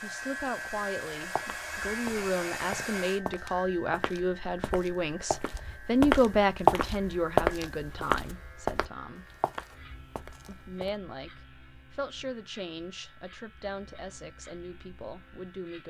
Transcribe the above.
You slip out quietly, go to your room, ask a maid to call you after you have had 40 winks. Then you go back and pretend you are having a good time, said Tom. Manlike, felt sure the change, a trip down to Essex and new people, would do me good.